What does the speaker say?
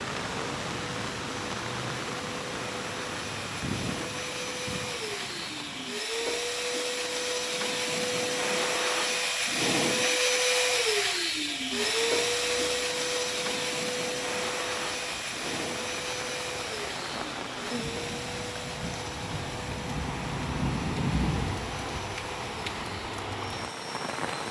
(no speech)